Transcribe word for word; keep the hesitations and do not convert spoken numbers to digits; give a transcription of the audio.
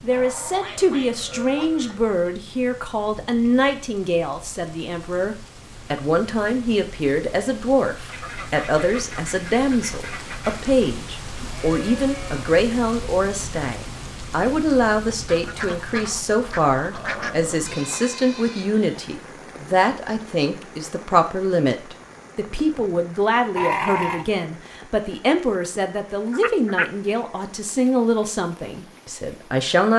"There is said to be a strange bird here called a nightingale," said the emperor. "At one time he appeared as a dwarf, at others as a damsel, a page, or even a greyhound or a stag. I would allow the state to increase so far as is consistent with unity. That, I think, is the proper limit." The people would gladly have heard it again, but the emperor said that the living nightingale ought to sing a little something. He said, "I shall not